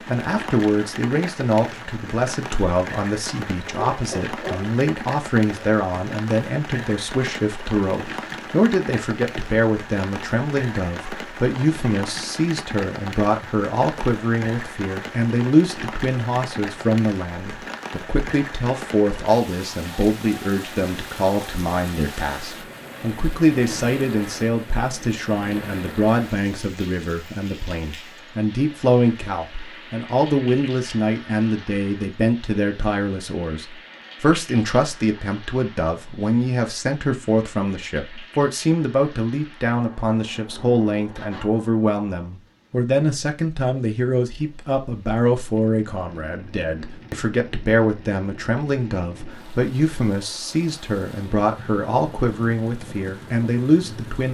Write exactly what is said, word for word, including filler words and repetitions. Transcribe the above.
and afterwards they raised an altar to the Blessed Twelve on the sea beach opposite, and laid offerings thereon, and then entered their swift-shift to row. Nor did they forget to bear with them a trembling dove, but Euphemus seized her and brought her all quivering with fear, and they loosed the twin hawsers from the land, but quickly tell forth all this, and boldly urged them to call to mind their task. And quickly they sighted and sailed past his shrine, and the broad banks of the river, and the plain, and deep-flowing Calpe, and all the windless night and the day they bent to their tireless oars. First entrust the attempt to a dove, when ye have sent her forth from the ship, for it seemed about to leap down upon the ship's whole length, and to overwhelm them. Or then a second time the heroes heaped up a barrow for a comrade, dead. They forget to bear with them a trembling dove, but Euphemus seized her and brought her all quivering with fear, and they loosed the twin